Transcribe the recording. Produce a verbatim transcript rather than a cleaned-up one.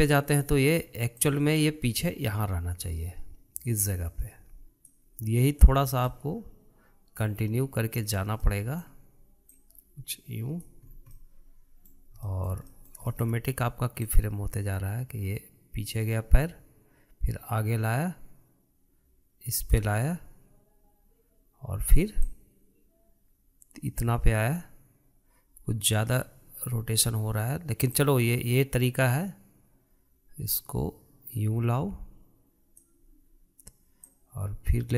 पे जाते हैं तो ये एक्चुअल में ये पीछे यहाँ रहना चाहिए इस जगह पे। यही थोड़ा सा आपको कंटिन्यू करके जाना पड़ेगा कुछ यूँ, और ऑटोमेटिक आपका की फ्रेम होते जा रहा है कि ये पीछे गया पैर, फिर आगे लाया, इस पे लाया, और फिर इतना पे आया। कुछ ज़्यादा रोटेशन हो रहा है, लेकिन चलो ये ये तरीका है। इसको यूँ लाओ और फिर ले